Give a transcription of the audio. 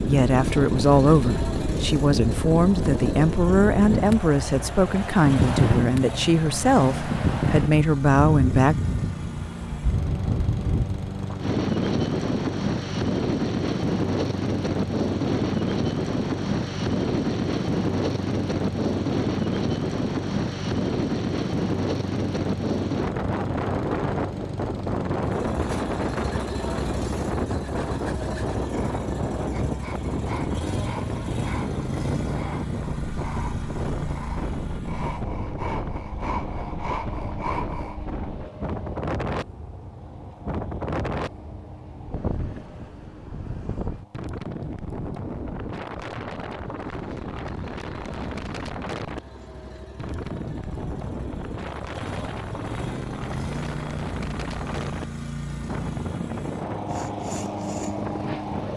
Yet after it was all over, she was informed that the Emperor and Empress had spoken kindly to her and that she herself had made her bow in back.